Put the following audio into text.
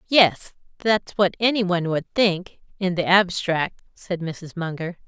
yes, that's what any one would think, in the abstract, said Mrs. Munger.